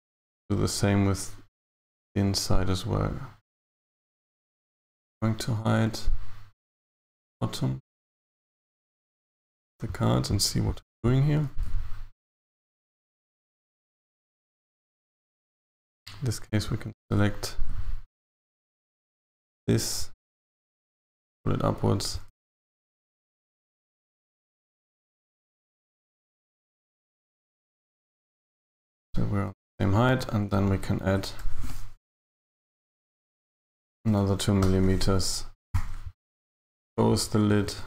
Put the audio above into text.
Do the same with the inside as well. I'm going to hide bottom the cards and see what I'm doing here. In this case, we can select this, pull it upwards. So we're on the same height, and then we can add another 2 millimeters. Close the lid.